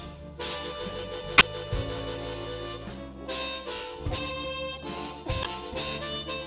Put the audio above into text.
(no speech)